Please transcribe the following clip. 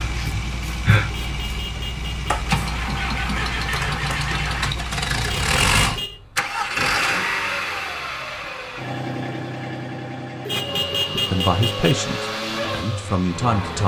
By his patience, and from time to time